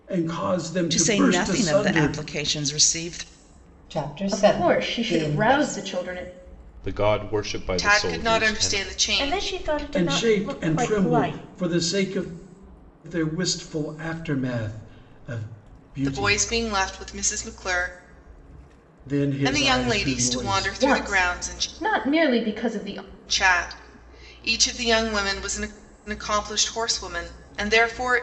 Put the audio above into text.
and cause them to say burst nothing asunder. Of the applications received. Chapter 7. Of course, she should have roused the children. The god worshipped by the soldiers. Tad could not understand the change. And then she thought it did not shake look and quite tremble polite. For the sake of their wistful aftermath of beauty. The boys being left with Mrs. McClure then and the young ladies to wander through the grounds and not merely because of the chat. Each of the young women was an accomplished horsewoman, and therefore